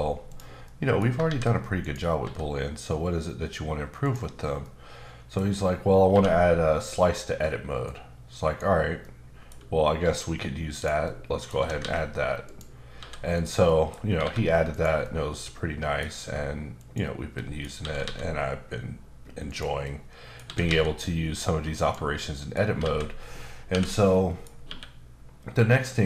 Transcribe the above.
you know, we've already done a pretty good job with booleans, so what is it that you want to improve with them? So he's like, well, I want to add a slice to edit mode. It's like, all right, well, I guess we could use that. Let's go ahead and add that. And so, you know, he added that, and it was pretty nice, and, you know, we've been using it, and I've been enjoying being able to use some of these operations in edit mode. And so the next thing